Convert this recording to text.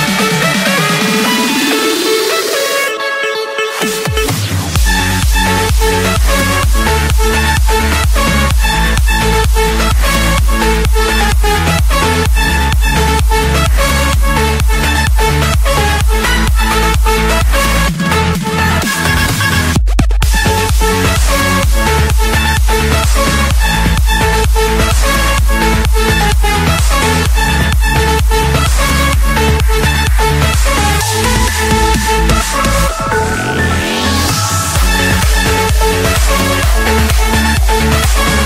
(no speech)